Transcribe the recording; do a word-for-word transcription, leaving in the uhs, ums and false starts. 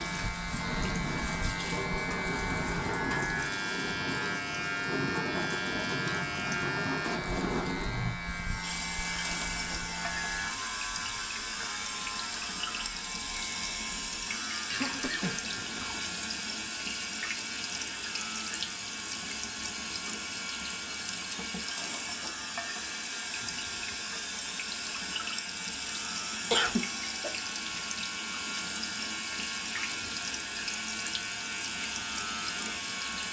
(no speech)